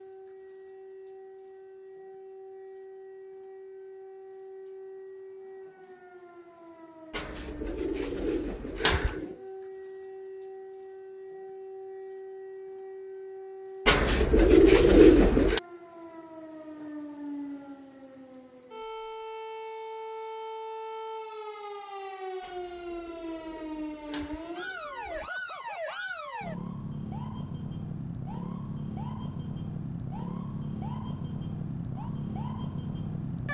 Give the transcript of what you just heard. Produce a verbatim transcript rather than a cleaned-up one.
(no speech)